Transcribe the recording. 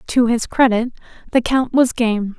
To his credit, the Count was game.